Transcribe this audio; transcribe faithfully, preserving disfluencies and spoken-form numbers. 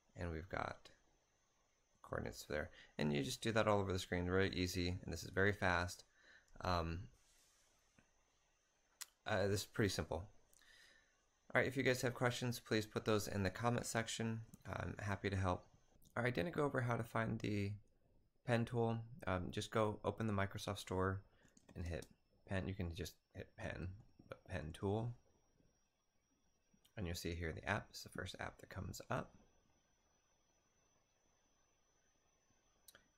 and we've got coordinates there. And you just do that all over the screen, really easy, and this is very fast. Um, uh, this is pretty simple. Alright, if you guys have questions, please put those in the comment section. I'm happy to help. Alright, I didn't go over how to find the pen tool. Um, just go open the Microsoft Store and hit pen. You can just hit pen, but pen tool. And you'll see here the app is the first app that comes up.